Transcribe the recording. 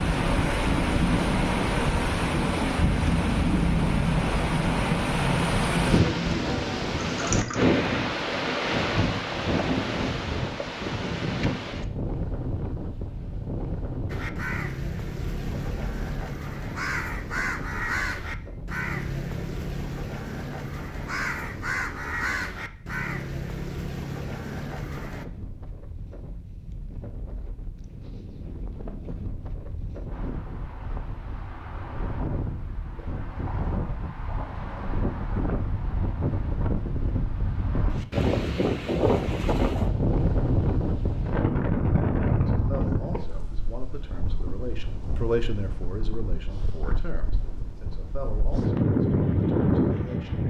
Relation, therefore, is a relation of four terms, since Othello also is one of the terms of the relation.